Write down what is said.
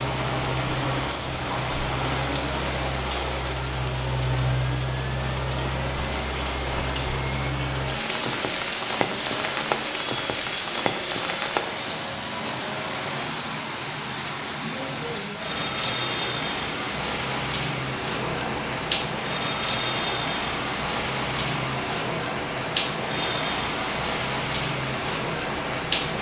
(no speech)